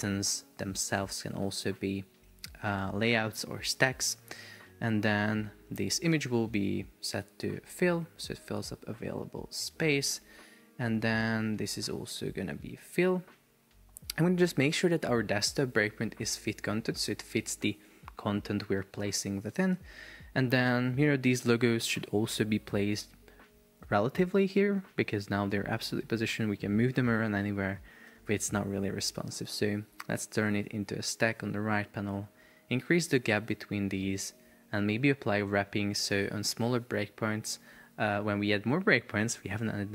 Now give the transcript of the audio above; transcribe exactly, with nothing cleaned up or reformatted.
buttons themselves can also be uh, layouts or stacks. And then this image will be set to fill, so it fills up available space. And then this is also gonna be fill. I'm gonna just make sure that our desktop breakpoint is fit content, so it fits the content we're placing within. And then, you know, these logos should also be placed relatively here, because now they're absolutely positioned. We can move them around anywhere, but it's not really responsive. So let's turn it into a stack on the right panel, increase the gap between these, and maybe apply wrapping. So on smaller breakpoints, uh, when we add more breakpoints, we haven't added